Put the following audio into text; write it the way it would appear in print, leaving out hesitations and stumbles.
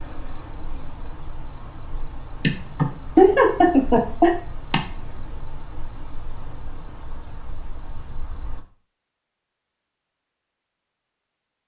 (no speech)